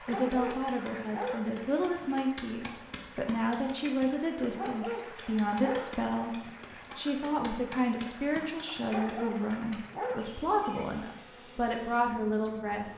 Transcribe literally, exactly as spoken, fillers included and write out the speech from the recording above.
Isabel thought of her husband, as little as might be, but now that she was at a distance, beyond its spell, she thought with a kind of spiritual shudder of Rowan. It was plausible enough, but it brought her little rest.